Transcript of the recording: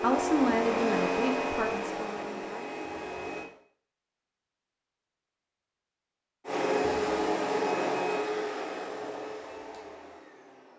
Allison landed them at a big department store in Brighton.